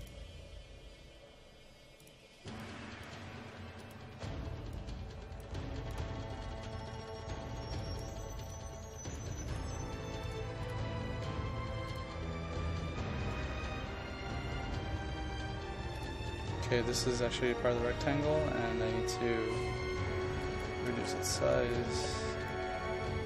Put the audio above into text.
Okay, this is actually part of the rectangle, and I need to reduce its size.